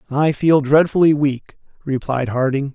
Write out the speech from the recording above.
"I feel dreadfully weak," replied Harding.